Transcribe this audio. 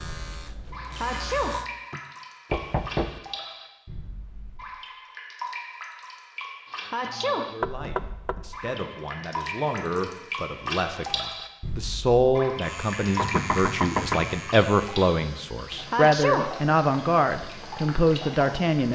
Achoo! Achoo! Life, instead of one that is longer, but of less account. The soul that accompanies with virtue is like an ever-flowing source. Rather, an avant-garde, composed of D'Artagnan